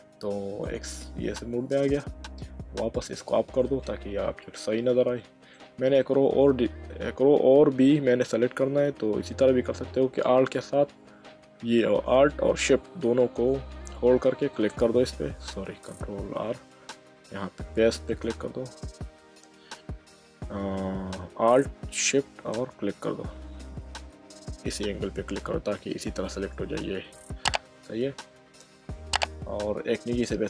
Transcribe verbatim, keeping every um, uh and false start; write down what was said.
तो एक्स ये से मूड में आ गया। वापस इसको अप कर दो ताकि आपको सही नज़र आए। मैंने एक रो और एक रो और भी मैंने सेलेक्ट करना है, तो इसी तरह भी कर सकते हो कि आल्ट के साथ ये आल्ट और शिफ्ट दोनों को होल्ड करके क्लिक कर दो इस पर, सॉरी कंट्रोल आर, यहाँ पे पेस्ट पे क्लिक कर दो, आल्ट शिफ्ट और क्लिक कर दो, इसी एंगल पे क्लिक करो ताकि इसी तरह सेलेक्ट हो जाए। ये सही है। और एक नीचे से मैं